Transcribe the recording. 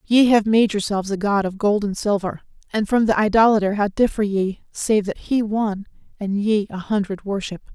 Ye have made yourselves a god of gold and silver, and from the idolater how differ ye, save that he one, and ye 100 worship?